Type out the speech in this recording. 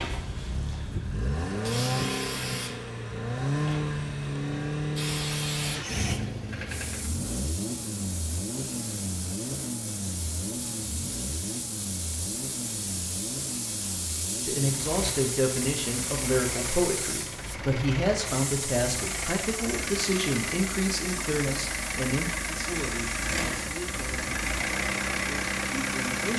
An exhaustive definition of lyrical poetry, but he has found the task of practical precision increase in clearness and in facility.